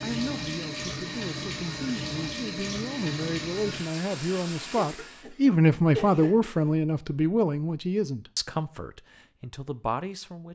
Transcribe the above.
I have nobody else who could do it so conveniently. You're the only married relation I have here on the spot, even if my father were friendly enough to be willing, which he isn't. Discomfort until the bodies from which